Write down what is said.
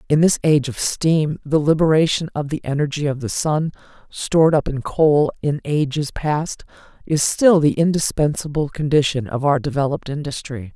In this age of steam, the liberation of the energy of the sun, stored up in coal in ages past, is still the indispensable condition of our developed industry.